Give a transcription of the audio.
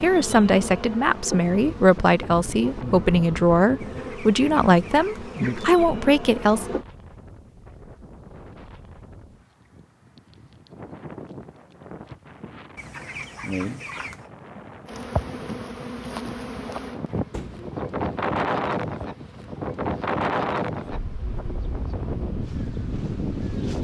"Here are some dissected maps, Mary," replied Elsie, opening a drawer. "Would you not like them?" "I won't break it, Elsie."